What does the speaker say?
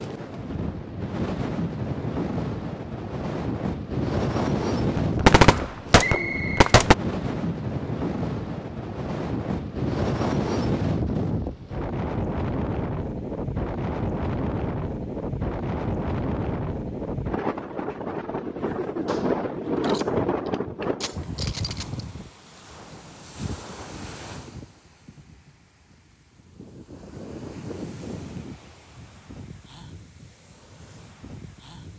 (no speech)